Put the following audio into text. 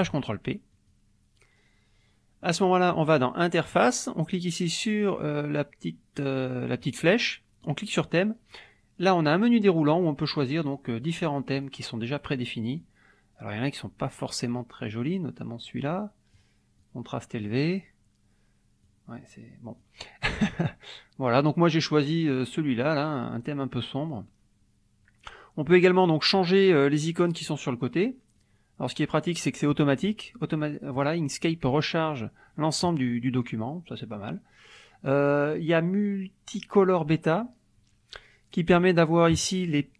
CTRL-P. À ce moment-là, on va dans Interface, on clique ici sur la petite flèche, on clique sur Thème. Là, on a un menu déroulant où on peut choisir donc différents thèmes qui sont déjà prédéfinis. Alors, il y en a qui sont pas forcément très jolis, notamment celui-là. Contraste élevé. Ouais, c'est bon. Voilà, donc moi j'ai choisi celui-là, là, un thème un peu sombre. On peut également donc changer les icônes qui sont sur le côté. Alors ce qui est pratique, c'est que c'est automatique. Voilà, Inkscape recharge l'ensemble du document, ça c'est pas mal. Il y a Multicolor Beta, qui permet d'avoir ici les